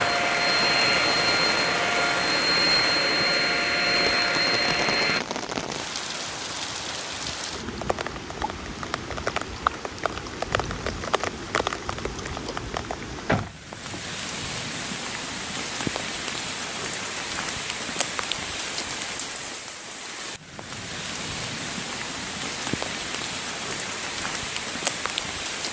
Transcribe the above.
(no speech)